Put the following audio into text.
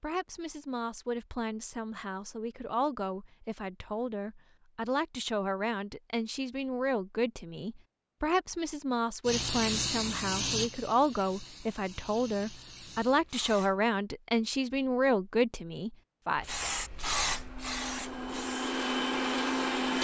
Perhaps Mrs. Moss would have planned somehow so we could all go if I'd told her. I'd like to show her around, and she's been real good to me. Perhaps Mrs. Moss would have planned somehow so we could all go if I'd told her. I'd like to show her around, and she's been real good to me. 5.